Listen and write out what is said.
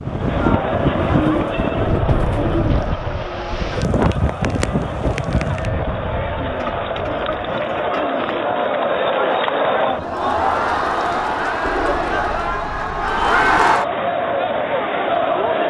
(no speech)